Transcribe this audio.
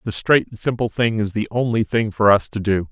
The straight and simple thing is the only thing for us to do.